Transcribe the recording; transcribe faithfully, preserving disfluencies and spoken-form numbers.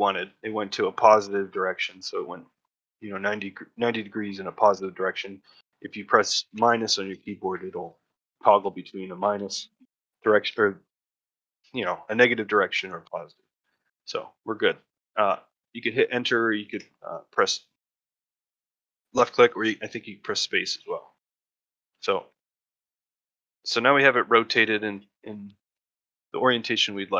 wanted. It went to a positive direction, so it went, you know, ninety, ninety degrees in a positive direction. If you press minus on your keyboard, it'll toggle between a minus direction, or, you know, a negative direction or positive. So we're good. Uh, you could hit enter, or you could uh, press left click, or you, I think you can press space as well. So, so now we have it rotated in, in the orientation we'd like.